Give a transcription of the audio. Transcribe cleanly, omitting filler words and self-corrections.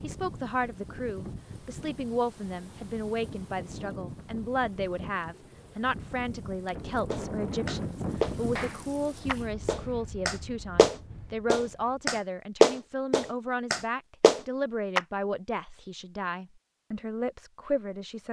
He spoke the heart of the crew. The sleeping wolf in them had been awakened by the struggle, and blood they would have, and not frantically like Celts or Egyptians, but with the cool, humorous cruelty of the Teuton. They rose all together, and turning Philemon over on his back, deliberated by what death he should die. And her lips quivered as she said